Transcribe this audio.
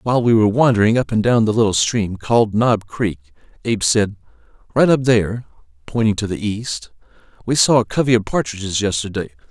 While we were wandering up and down the little stream called Knob Creek, Abe said, "Right up there," pointing to the east, "we saw a covey of partridges yesterday.